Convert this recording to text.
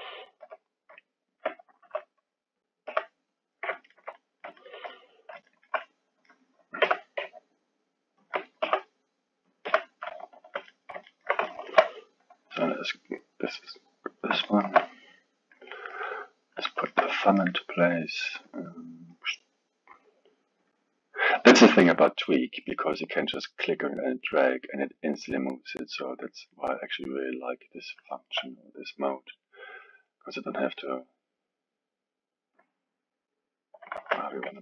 This one. Let's put the thumb into place. That's the thing about Tweak, because you can just click on it and drag and it instantly moves it. So that's why I actually really like this function or this mode, because I don't have to